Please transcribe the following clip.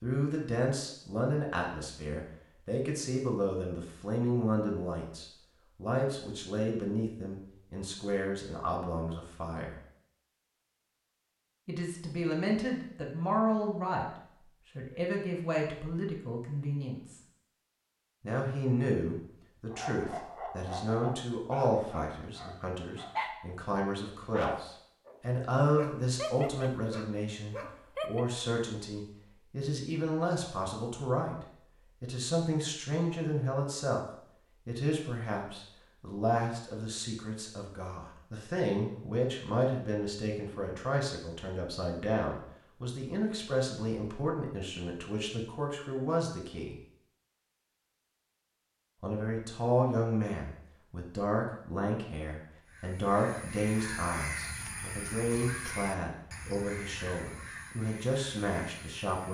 Through the dense London atmosphere, they could see below them the flaming London lights, lights which lay beneath them in squares and oblongs of fire. It is to be lamented that moral right should ever give way to political convenience. Now he knew the truth that is known to all fighters and hunters and climbers of cliffs, and of this ultimate resignation or certainty it is even less possible to write. It is something stranger than hell itself. It is perhaps the last of the secrets of God. The thing, which might have been mistaken for a tricycle turned upside down, was the inexpressibly important instrument to which the corkscrew was the key. On a very tall young man, with dark, lank hair and dark, dazed eyes, with a gray plaid over his shoulder, who had just smashed the shop